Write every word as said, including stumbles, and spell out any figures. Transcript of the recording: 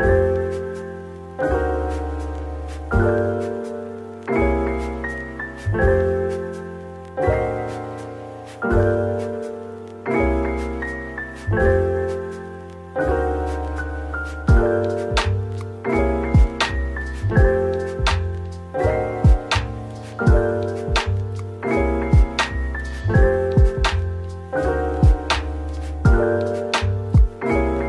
(no speech)